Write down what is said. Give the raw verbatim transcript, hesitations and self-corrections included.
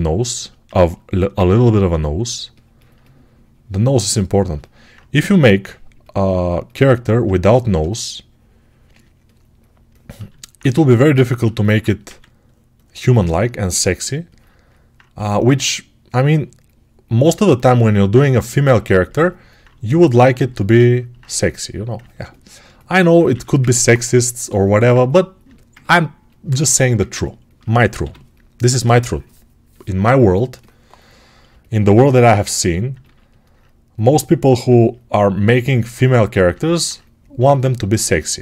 nose, of a little bit of a nose. The nose is important. If you make a character without nose, it will be very difficult to make it human-like and sexy, uh, which, I mean, most of the time when you're doing a female character, you would like it to be sexy, you know, yeah. I know it could be sexist or whatever, but I'm just saying the truth, my truth. This is my truth. In my world, in the world that I have seen, most people who are making female characters want them to be sexy.